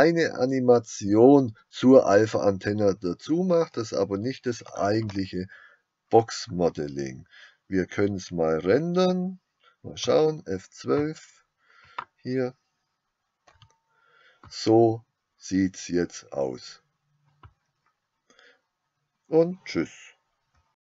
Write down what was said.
eine Animation zur Alpha-Antenne dazu macht, das ist aber nicht das eigentliche Box-Modeling. Wir können es mal rendern. Mal schauen, F12. Hier. So sieht es jetzt aus. Und tschüss.